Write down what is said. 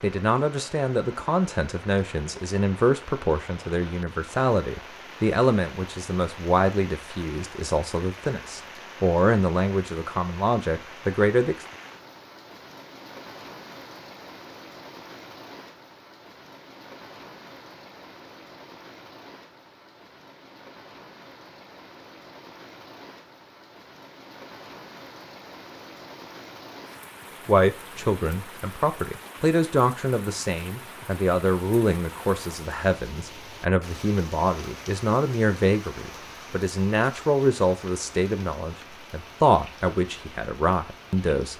They did not understand that the content of notions is in inverse proportion to their universality. The element which is the most widely diffused is also the thinnest. Or, in the language of the common logic, the greater the wife, children, and property. Plato's doctrine of the same and the other ruling the courses of the heavens and of the human body is not a mere vagary, but is a natural result of the state of knowledge and thought at which he had arrived. Dos